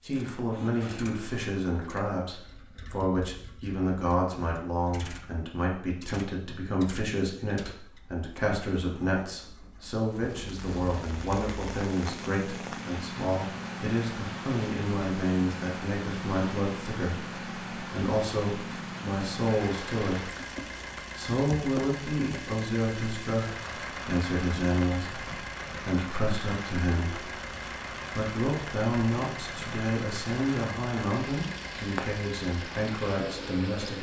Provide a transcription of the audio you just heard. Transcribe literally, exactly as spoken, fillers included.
sea full of many-hued fishes and crabs, for which even the gods might long, and might be tempted to become fishers in it, and casters of nets. So rich is the world in wonderful things great and small. It is the honey in my veins that maketh my blood thicker, and also my soul stiller. So will it be, O Zarathustra, answered his animals, and pressed up to him. But wilt thou not today ascend a high mountain, in caves and anchorites domestic